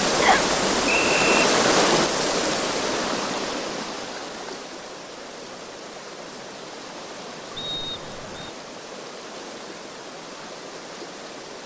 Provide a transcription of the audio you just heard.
(no speech)